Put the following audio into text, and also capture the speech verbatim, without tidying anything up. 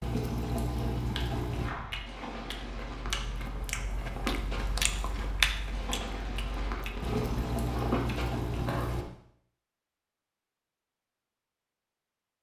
(no speech)